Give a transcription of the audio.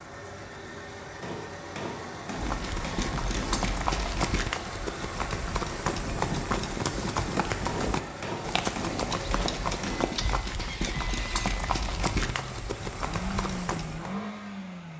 (no speech)